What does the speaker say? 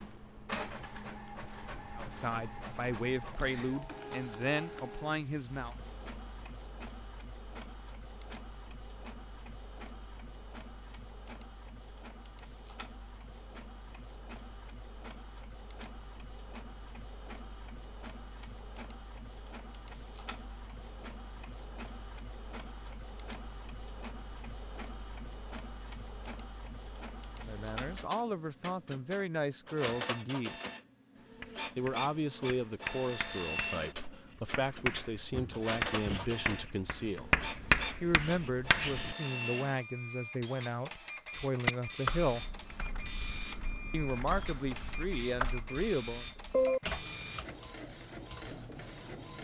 outside by way of prelude, and then applying his mouth. Their manners, Oliver thought them very nice girls indeed. They were obviously of the chorus girl type, a fact which they seemed to lack the ambition to conceal. He remembered to have seen the wagons as they went out, toiling up the hill, being remarkably free and agreeable.